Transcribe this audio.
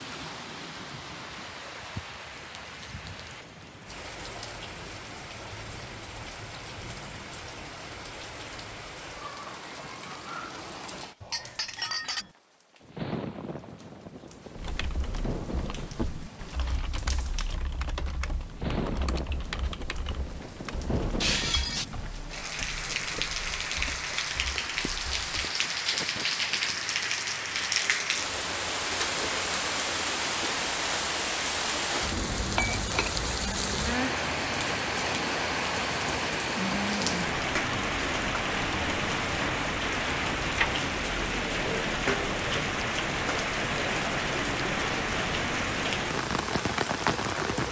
(no speech)